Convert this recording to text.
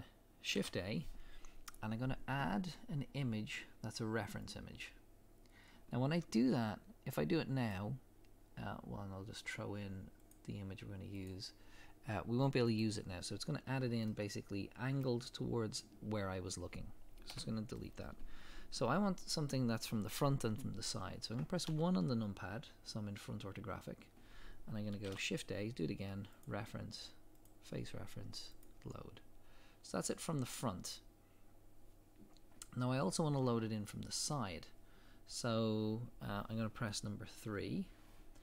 Shift A, and I'm going to add an image that's a reference image. Now when I do that, if I do it now, well, and I'll just throw in the image we're going to use. We won't be able to use it now, so it's going to add it in basically angled towards where I was looking. So it's going to delete that. So I want something that's from the front and from the side. So I'm going to press 1 on the numpad, so I'm in front orthographic, and I'm going to go Shift A, do it again, reference, face reference, load. So that's it from the front. Now I also want to load it in from the side. So I'm going to press number 3,